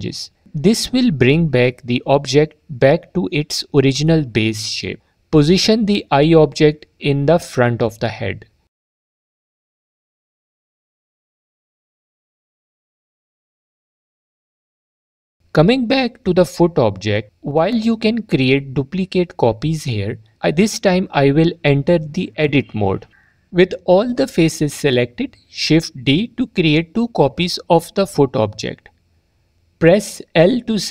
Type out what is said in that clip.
This will bring back the object back to its original base shape. Position the eye object in the front of the head. Coming back to the foot object, while you can create duplicate copies here, this time I will enter the edit mode. With all the faces selected, Shift D to create 2 copies of the foot object. Press L to